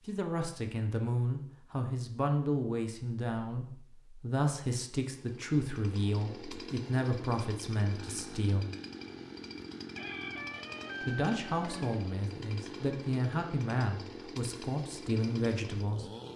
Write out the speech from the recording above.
'Tis the rustic and the moon, how his bundle weighs him down. Thus his sticks the truth reveal, it never profits men to steal. The Dutch household myth is that the unhappy man was caught stealing vegetables.